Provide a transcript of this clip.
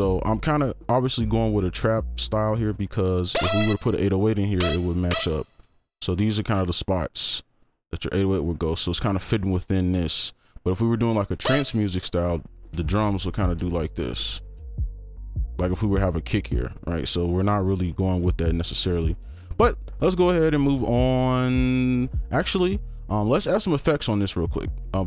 So I'm kind of obviously going with a trap style here because if we were to put an 808 in here, it would match up. So these are kind of the spots that your 808 would go. So it's kind of fitting within this. But if we were doing like a trance music style, the drums would kind of do like this. Like if we were to have a kick here, right? So we're not really going with that necessarily. But let's go ahead and move on. Actually, let's add some effects on this real quick.